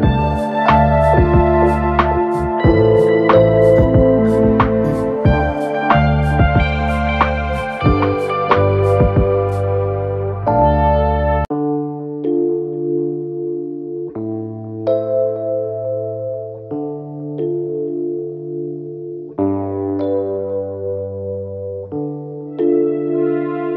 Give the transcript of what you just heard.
(no speech)